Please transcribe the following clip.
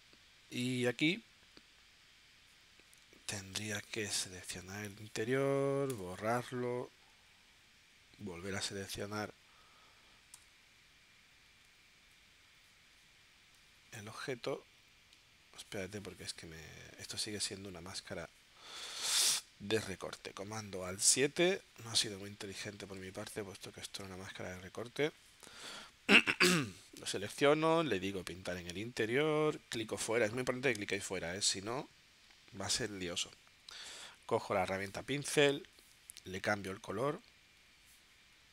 Y aquí tendría que seleccionar el interior, borrarlo, volver a seleccionar el objeto. Espérate, porque es que esto sigue siendo una máscara de recorte. Comando Alt 7, no ha sido muy inteligente por mi parte, puesto que esto es una máscara de recorte. Lo selecciono, le digo pintar en el interior, clico fuera. Es muy importante que cliquéis fuera, si no va a ser lioso. Cojo la herramienta pincel, le cambio el color